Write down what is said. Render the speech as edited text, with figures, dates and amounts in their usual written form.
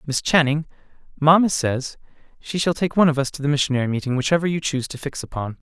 Miss Channing, Mamma says she shall take one of us to the missionary meeting, whichever you choose to fix upon.